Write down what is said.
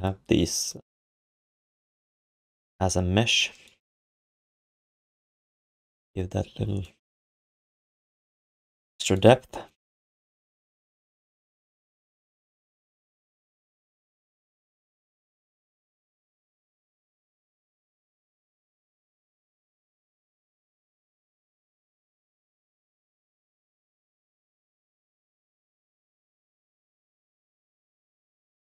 have these as a mesh. Give that little extra depth.